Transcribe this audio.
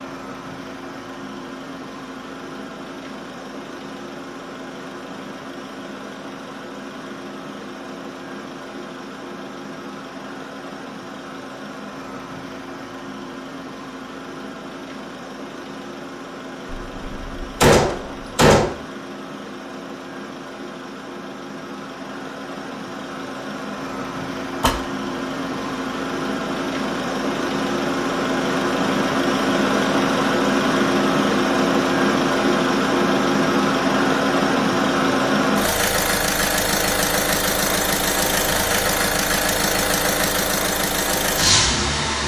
(no speech)